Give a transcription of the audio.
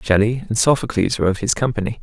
Shelley and Sophocles were of his company.